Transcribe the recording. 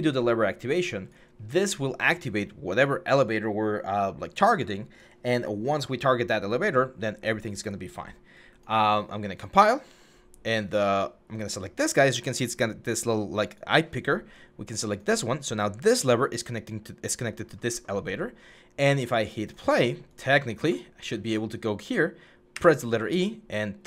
do the lever activation, this will activate whatever elevator we're like targeting, and once we target that elevator, then everything's going to be fine. I'm going to compile, and I'm going to select this guy. As you can see, it's got this little like eye picker. We can select this one. So now this lever is connected to this elevator, and if I hit play, technically I should be able to go here, press the letter E, and